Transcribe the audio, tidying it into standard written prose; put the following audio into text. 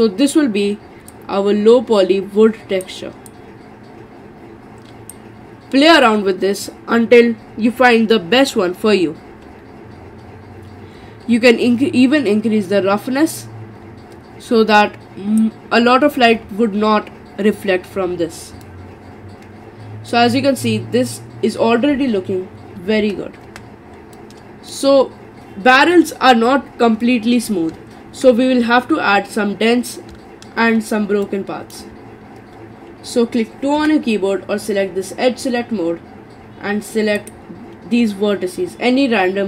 So this will be our low poly wood texture. Play around with this until you find the best one for you. You can even increase the roughness so that a lot of light would not reflect from this. So as you can see, this is already looking very good. So barrels are not completely smooth, so we will have to add some dents and some broken parts. So click 2 on your keyboard or select this edge select mode and select these vertices, any random